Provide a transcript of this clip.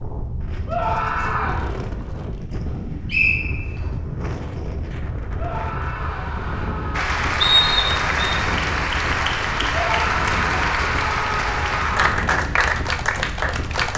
(no speech)